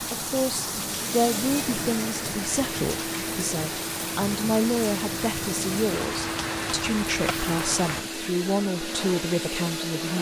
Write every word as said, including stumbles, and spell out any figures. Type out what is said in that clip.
Of course, there will be things to be settled, he said, and my lawyer had better see yours. Student trip last summer through one or two of the river counties of the